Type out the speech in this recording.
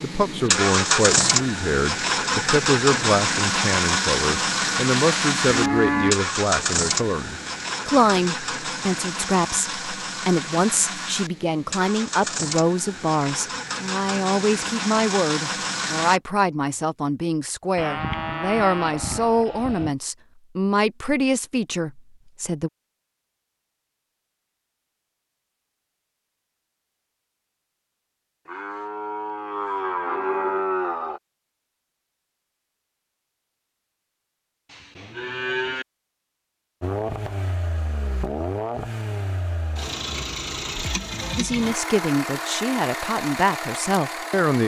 The pups are born quite smooth-haired, the peppers are black and tan in color, and the mustards have a great deal of black in their coloring. Climb, answered Scraps, and at once she began climbing up the rows of bars. I always keep my word, for I pride myself on being square. They are my sole ornaments, my prettiest feature, said the easy misgiving that she had a cotton back herself. There on the